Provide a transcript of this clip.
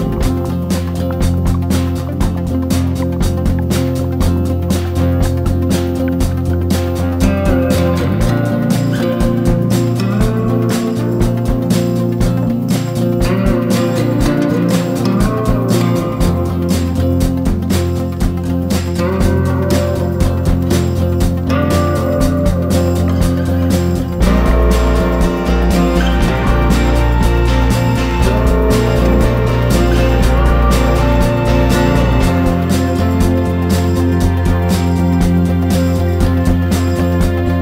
(no speech)